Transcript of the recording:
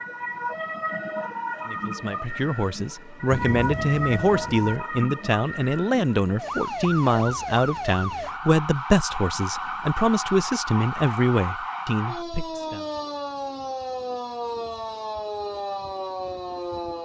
Nicholas might procure horses, recommended to him a horse dealer in the town and a landowner 14 miles out of town who had the best horses, and promised to assist him in every way. Dean picked Stout.